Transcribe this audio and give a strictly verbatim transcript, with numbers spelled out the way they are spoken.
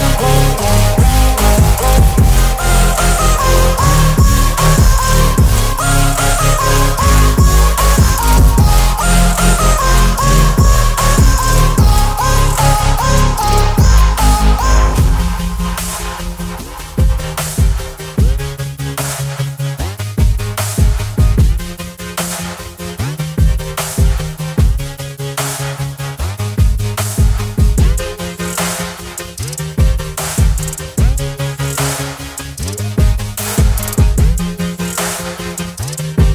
(no speech)